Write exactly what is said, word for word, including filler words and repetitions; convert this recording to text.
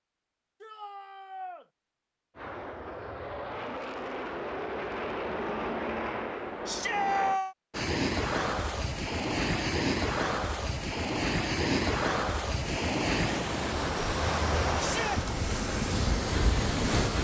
Shit!